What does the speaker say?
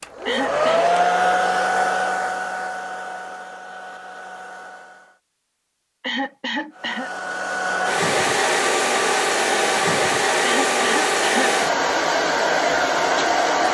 (no speech)